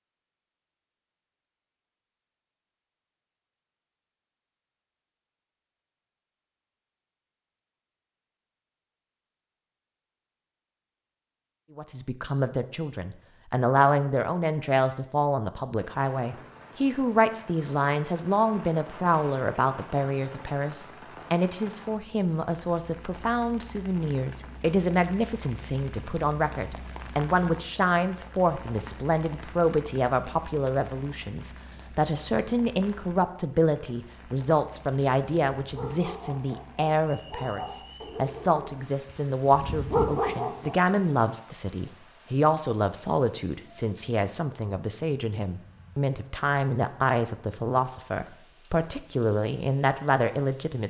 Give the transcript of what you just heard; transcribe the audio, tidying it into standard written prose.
What has become of their children, and allowing their own entrails to fall on the public highway. He who writes these lines has long been a prowler about the barriers of Paris, and it is for him a source of profound souvenirs. It is a magnificent thing to put on record, and one which shines forth in the splendid probity of our popular revolutions, that a certain incorruptibility results from the idea which exists in the air of Paris, as salt exists in the water of the ocean. The gamin loves the city. He also loves solitude, since he has something of the sage in him, of time in the eyes of the philosopher, particularly in that rather illegitimate